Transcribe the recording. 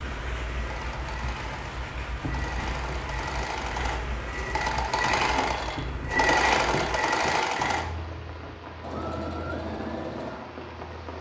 (no speech)